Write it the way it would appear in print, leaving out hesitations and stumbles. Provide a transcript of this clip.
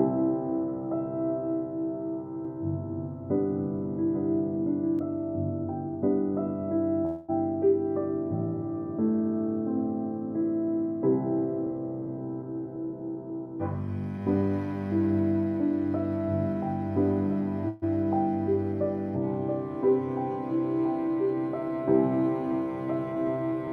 (no speech)